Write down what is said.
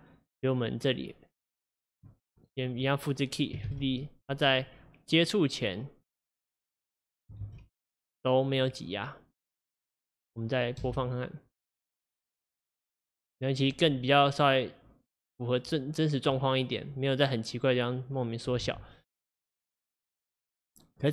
所以我们这里也一样复制 key v， 它在接触前都没有挤压。我们再播放看看，然后其实更比较稍微符合真实状况一点，没有在很奇怪的地方莫名缩小。